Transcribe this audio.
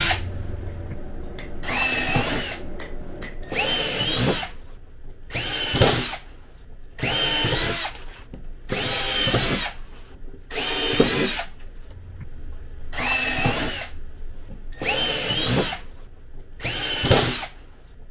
(no speech)